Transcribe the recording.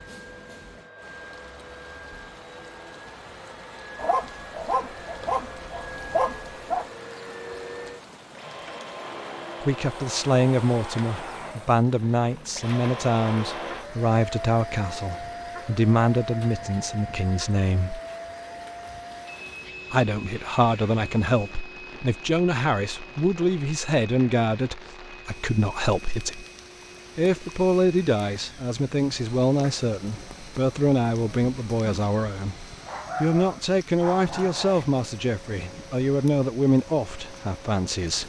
Week after the slaying of Mortimer, a band of knights and men-at-arms arrived at our castle and demanded admittance in the king's name. I don't hit harder than I can help, and if Jonah Harris would leave his head unguarded, I could not help hitting. If the poor lady dies, as methinks is well nigh certain, Bertha and I will bring up the boy as our own. You have not taken a wife to yourself, Master Geoffrey, or you would know that women oft have fancies.